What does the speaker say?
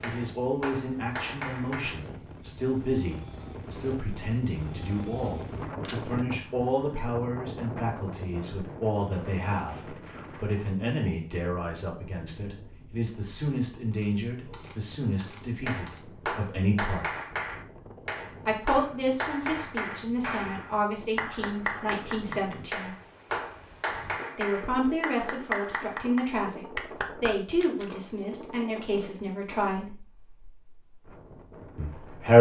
It is always in action and motion, still busy, still pretending to do all, to furnish all the powers and faculties with all that they have. But if an enemy dare rise up against it, it is the soonest endangered, the soonest defeated, of any part. I quote this from his speech in the Senate, August 18, 1917. They were promptly arrested for obstructing the traffic. They, too, were dismissed and their cases never tried.